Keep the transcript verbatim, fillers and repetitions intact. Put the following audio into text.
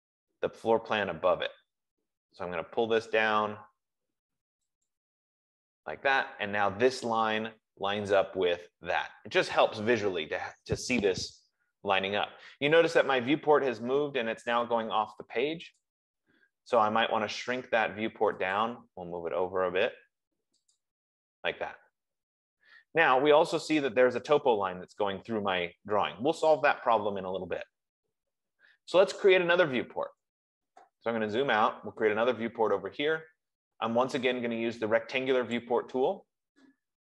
the floor plan above it. So I'm going to pull this down like that. And now this line lines up with that. It just helps visually to, to see this lining up. You notice that my viewport has moved and it's now going off the page. So I might want to shrink that viewport down. We'll move it over a bit like that. Now we also see that there's a topo line that's going through my drawing. We'll solve that problem in a little bit. So let's create another viewport. So I'm going to zoom out. We'll create another viewport over here. I'm once again going to use the rectangular viewport tool.